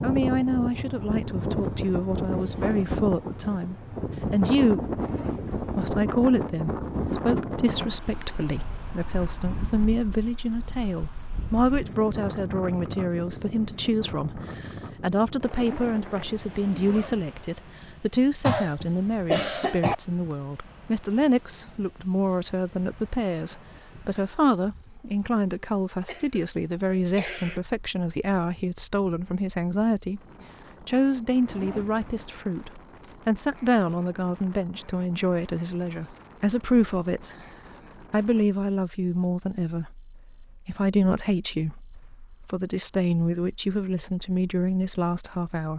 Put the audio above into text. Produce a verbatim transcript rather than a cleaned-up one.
Oh me, I know, I should have liked to have talked to you of what I was very full at the time. And you, must I call it then, spoke disrespectfully of Helston as a mere village in a tale. Margaret brought out her drawing materials for him to choose from, and after the paper and brushes had been duly selected, the two set out in the merriest spirits in the world. Mister Lennox looked more at her than at the pears, but her father, inclined to cull fastidiously the very zest and perfection of the hour he had stolen from his anxiety, chose daintily the ripest fruit, and sat down on the garden bench to enjoy it at his leisure. As a proof of it, I believe I love you more than ever, if I do not hate you, for the disdain with which you have listened to me during this last half hour.